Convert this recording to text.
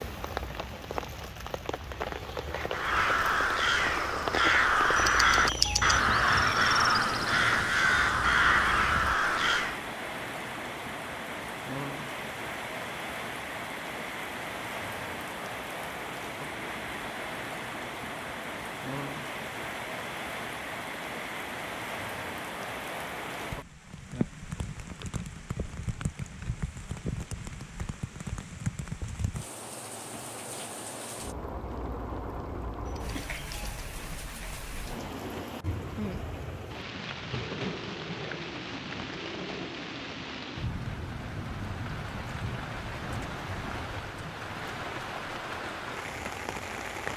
(no speech)